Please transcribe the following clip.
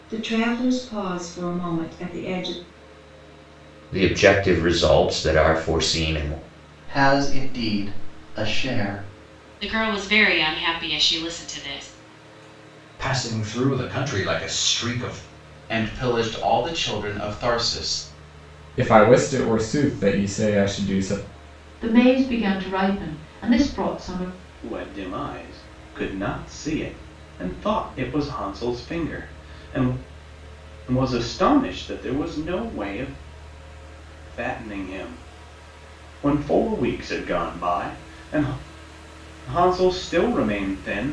The travelers pause for a moment at the edge of the objective results that are foreseen and has indeed a share. The girl was very unhappy as she listened to this. Passing through the country like a streak of... and pillaged all the children of Tharsis. If I wist it were sooth that ye say I should do so. The maize began to ripen, and this brought some of... who had dim eyes, could not see it, and thought it was Hansel's finger, and was astonished that there was no way of fattening him. When 4 weeks had gone by, and Hansel still remained thin,